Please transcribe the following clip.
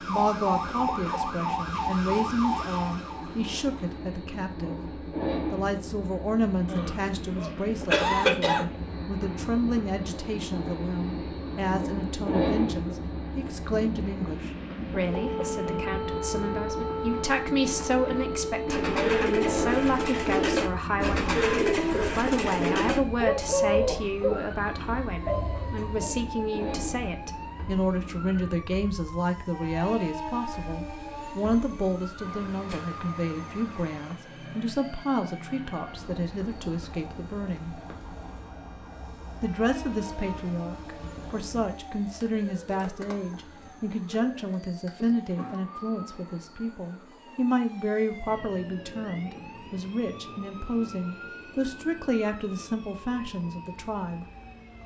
Bargo caught the expression, and raising his arm, he shook it at the captive. The light silver ornaments attached to his bracelet rattled with the trembling agitation of the limb, as, in a tone of vengeance, he exclaimed in English: "Really," said the Count, with some embarrassment, "you attack me so unexpectedly, and with so like a ghost or a highwayman. By the way, I have a word to say to you about highwaymen, and was seeking you to say it." In order to render their games as like the reality as possible, one of the boldest of their number had conveyed a few brands into some piles of tree tops that had hitherto escaped the burning. The dress of this patriarch, for such, considering his vast age, in conjunction with his affinity and influence with his people, he might very properly be termed, was rich and imposing, though strictly after the simple fashions of the tribe.